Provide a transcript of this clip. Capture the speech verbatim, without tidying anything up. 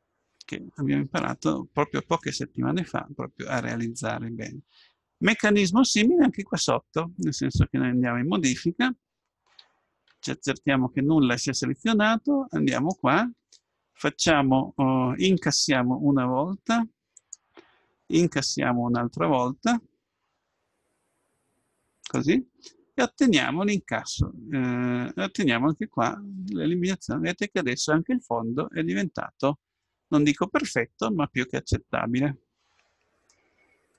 che abbiamo imparato proprio poche settimane fa proprio a realizzare bene. Meccanismo simile anche qua sotto, nel senso che noi andiamo in modifica, ci accertiamo che nulla sia selezionato, andiamo qua, facciamo, oh, incassiamo una volta, incassiamo un'altra volta, così, e otteniamo l'incasso. Eh, otteniamo anche qua l'eliminazione. Vedete che adesso anche il fondo è diventato, non dico perfetto, ma più che accettabile.